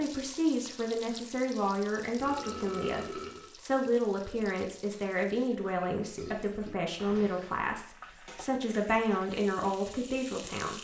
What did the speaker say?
prestige for the necessary lawyer and doctor can live. So little appearance is there of any dwellings of the professional middle class, such as abound in our old cathedral town.